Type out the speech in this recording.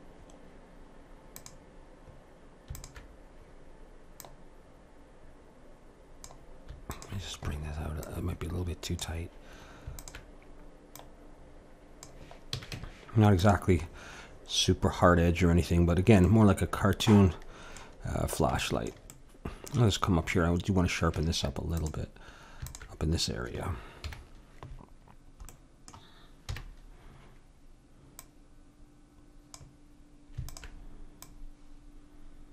Let me just bring this out. It might be a little bit too tight. Not exactly super hard edge or anything, but again, more like a cartoon flashlight. I'll just come up here. I do want to sharpen this up a little bit, up in this area.